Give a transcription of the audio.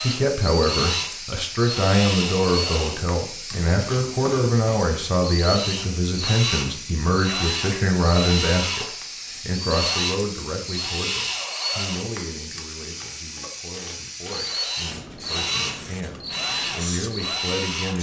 He kept, however, a strict eye on the door of the hotel, and after a quarter of an hour saw the object of his attentions emerge with fishing rod and basket, and cross the road directly towards us. Humiliating to relate that he recoiled before it in each person's hands, and nearly fled again